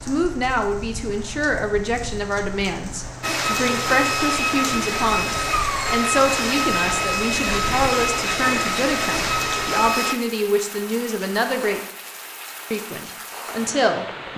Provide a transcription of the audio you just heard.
To move now would be to ensure a rejection of our demands, to bring fresh persecutions upon us, and so to weaken us that we should be powerless to turn to good account the opportunity which the news of another great frequent, until,